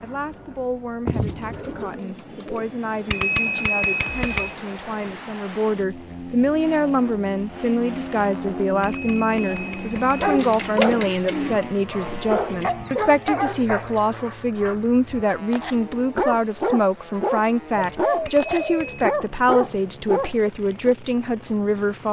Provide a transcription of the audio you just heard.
At last the bollworm had attacked the cotton, the poison ivy was reaching out its tendrils to entwine the summer border. The millionaire lumberman, thinly disguised as the Alaskan miner, was about to engulf our Millie and upset nature's adjustment. We expected to see her colossal figure loom through that reeking blue cloud of smoke from frying fat, just as you expect the Palisades to appear through a drifting Hudson River fog.